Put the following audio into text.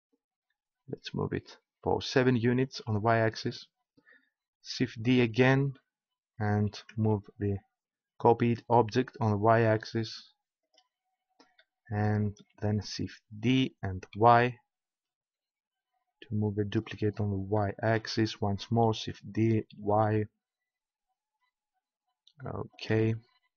Let's move it for 7 units on the y-axis. Shift D again and move the copied object on the y-axis, and then Shift D and Y to move the duplicate on the y-axis. Once more, Shift D, Y. Okay,